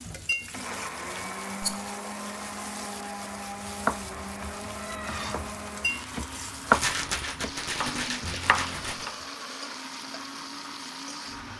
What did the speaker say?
(no speech)